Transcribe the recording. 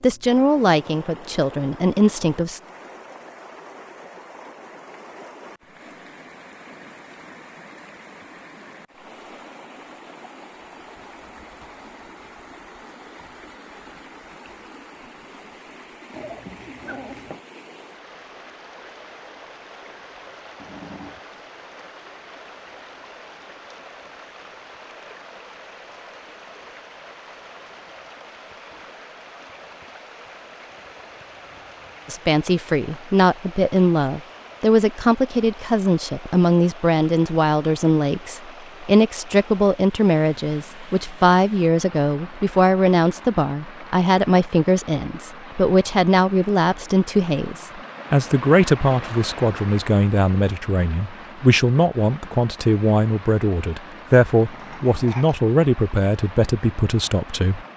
This general liking for children, an instinct of fancy-free, not a bit in love. There was a complicated cousinship among these Brandons, Wilders, and Lakes, inextricable intermarriages, which 5 years ago, before I renounced the bar, I had at my fingers' ends, but which had now relapsed into haze. As the greater part of this squadron is going down the Mediterranean, we shall not want the quantity of wine or bread ordered. Therefore, what is not already prepared had better be put a stop to.